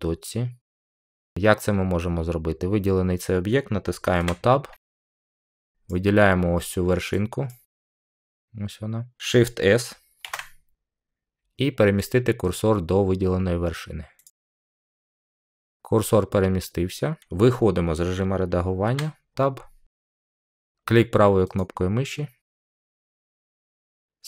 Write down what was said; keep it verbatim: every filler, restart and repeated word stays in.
точці. Як це ми можемо зробити? Виділений цей об'єкт, натискаємо Tab, виділяємо ось цю вершинку, ось вона, Shift-S, і перемістити курсор до виділеної вершини. Курсор перемістився, виходимо з режиму редагування, Tab, клік правою кнопкою миші,